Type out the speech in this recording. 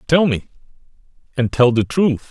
Tell me, and tell the truth.